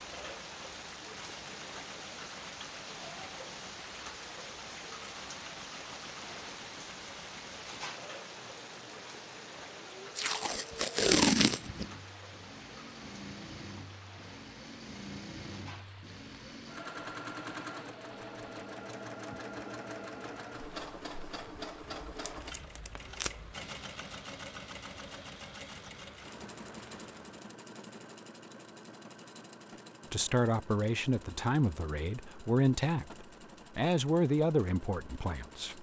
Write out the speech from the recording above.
To start operation at the time of the raid were intact, as were the other important plants